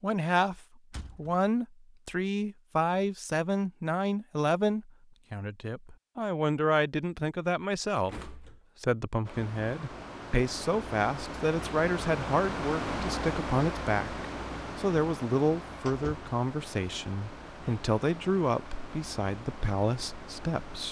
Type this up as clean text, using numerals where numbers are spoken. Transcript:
1/2, 1, 3, 5, 7, 9, 11, counted Tip. I wonder I didn't think of that myself, said the Pumpkinhead. Paced so fast that its riders had hard work to stick upon its back, so there was little further conversation until they drew up beside the palace steps.